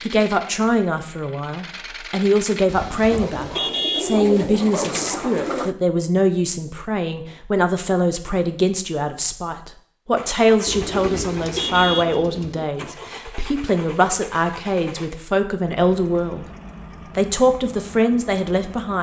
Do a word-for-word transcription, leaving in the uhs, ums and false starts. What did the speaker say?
He gave up trying after a while, and he also gave up praying about it, saying in bitterness of spirit that there was no use in praying when other fellows prayed against you out of spite. What tales she told us on those faraway autumn days, peopling the russet arcades with folk of an elder world. They talked of the friends they had left behind